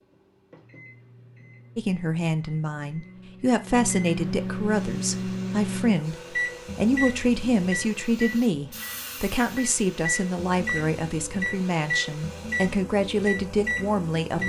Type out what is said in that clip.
Taking her hand in mine, you have fascinated Dick Carruthers, my friend, and you will treat him as you treated me. The Count received us in the library of his country mansion and congratulated Dick warmly upon